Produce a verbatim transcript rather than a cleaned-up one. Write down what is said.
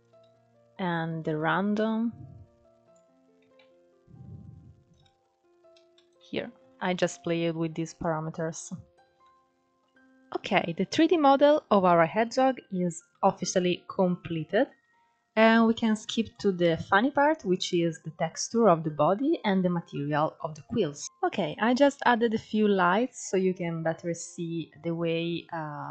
and the random here. I just played with these parameters. Okay, the three D model of our hedgehog is officially completed, and we can skip to the funny part, which is the texture of the body and the material of the quills. Okay, I just added a few lights so you can better see the way uh,